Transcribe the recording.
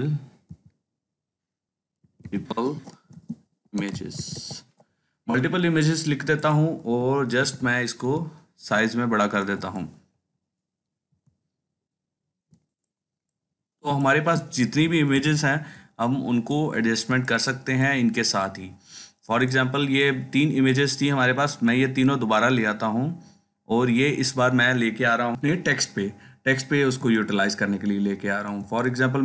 Multiple images लिख देता हूं और जस्ट मैं इसको साइज में बड़ा कर देता हूं। तो हमारे पास जितनी भी इमेजेस हैं हम उनको एडजस्टमेंट कर सकते हैं इनके साथ ही। फॉर एग्जांपल ये 3 इमेजेस थी हमारे पास, मैं ये तीनों दोबारा ले आता हूं और ये इस बार मैं लेके आ रहा हूं अपने टेक्स्ट पे उसको यूटिलाइज करने के लिए लेके आ रहा हूं। For example